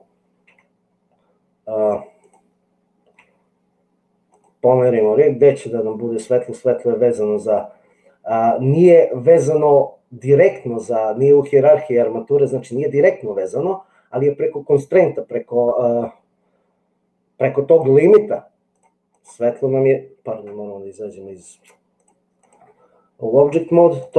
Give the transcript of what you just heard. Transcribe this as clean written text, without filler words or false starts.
Pomerimo red, gde će da nam bude svetlo, svetlo je vezano za, nije vezano direktno za, nije u hijerarhiji armature, znači nije direktno vezano, ali je preko constrainta, preko tog limita, svetlo nam je, pardon, moramo da izađemo iz object mode,